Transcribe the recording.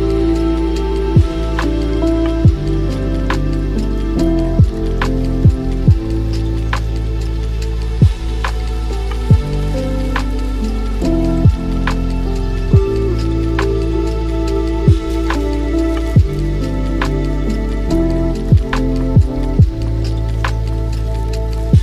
(no speech)